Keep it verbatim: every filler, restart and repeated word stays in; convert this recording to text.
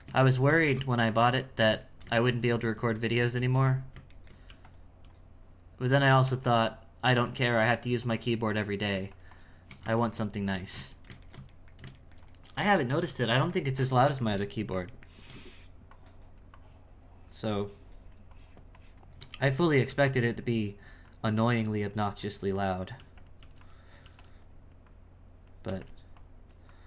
I was worried when I bought it that I wouldn't be able to record videos anymore. But then I also thought, I don't care, I have to use my keyboard every day. I want something nice. I haven't noticed it. I don't think it's as loud as my other keyboard. So, I fully expected it to be annoyingly, obnoxiously loud. But